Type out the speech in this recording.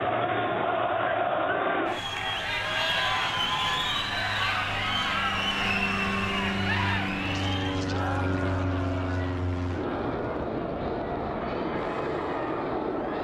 (no speech)